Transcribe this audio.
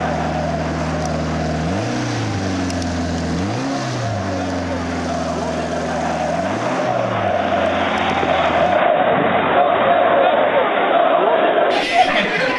(no speech)